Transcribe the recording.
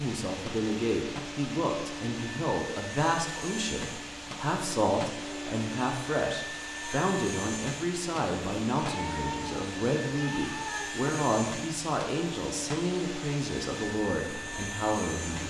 himself within the gate. He looked, and beheld a vast ocean, half salt and half fresh, bounded on every side by mountain ranges of red ruby, whereon he saw angels singing the praises of the Lord, and hallowing him.